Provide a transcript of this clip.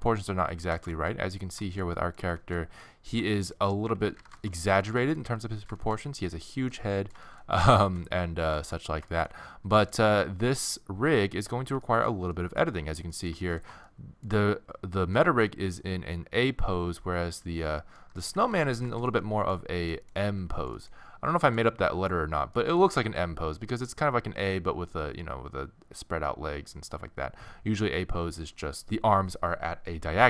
proportions are not exactly right. As you can see here with our character, he is a little bit exaggerated in terms of his proportions. He has a huge head and such like that. But this rig is going to require a little bit of editing. As you can see here, the meta rig is in an A pose, whereas the snowman is in a little bit more of a M pose. I don't know if I made up that letter or not, but it looks like an M pose because it's kind of like an A, but with a, you know, with a spread out legs and stuff like that. Usually A pose is just the arms are at a diagonal.